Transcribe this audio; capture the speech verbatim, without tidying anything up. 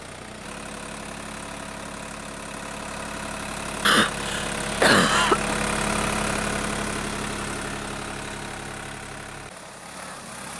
(no speech)